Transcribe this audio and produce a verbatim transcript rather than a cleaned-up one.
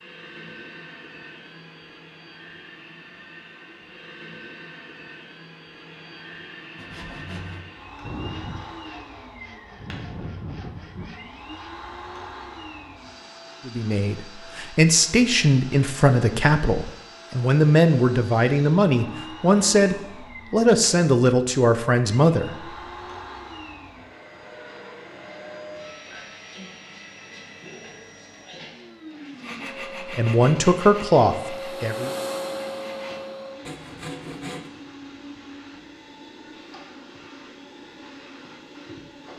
Be made and stationed in front of the Capitol. And when the men were dividing the money, one said, "Let us send a little to our friend's mother." And one took her cloth every